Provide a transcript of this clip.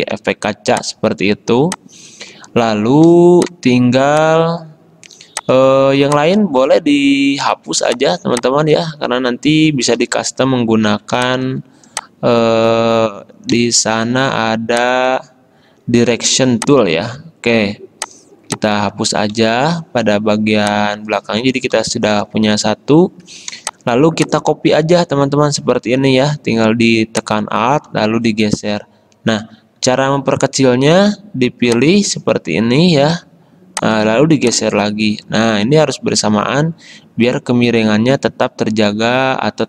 efek kaca seperti itu. Lalu tinggal yang lain boleh dihapus aja teman-teman ya, karena nanti bisa di custom menggunakan di sana ada direction tool ya. Oke, kita hapus aja pada bagian belakangnya. Jadi kita sudah punya satu. Lalu kita copy aja teman-teman seperti ini ya, tinggal ditekan Alt lalu digeser. Nah, cara memperkecilnya dipilih seperti ini ya. Nah, lalu digeser lagi. Nah, ini harus bersamaan biar kemiringannya tetap terjaga atau